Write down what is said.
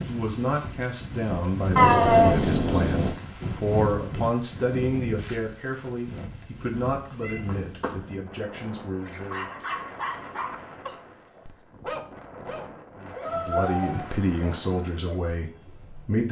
was not cast down by this time at his plan, for, upon studying the affair carefully, he could not but admit that the objections were very bloody and pitying soldiers away, made